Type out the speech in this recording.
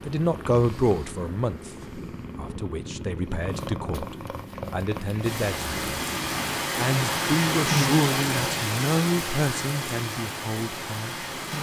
They did not go abroad for a month, after which they repaired to court and attended their trial. And do you assure me that no person can behold her?